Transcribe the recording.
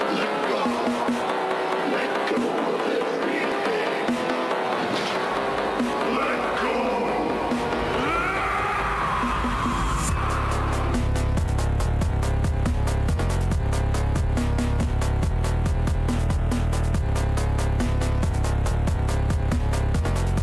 (no speech)